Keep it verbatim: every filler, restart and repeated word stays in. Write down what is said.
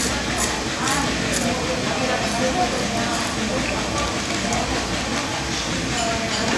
(no speech)